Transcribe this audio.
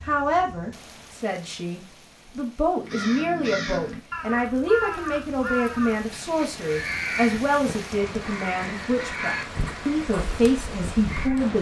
"However," said she, "the boat is merely a boat, and I believe I can make it obey a command of sorcery, as well as it did the command of witchcraft." He her face as he pulled the